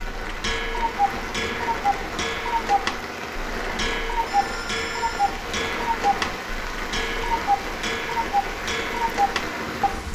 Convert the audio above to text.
(no speech)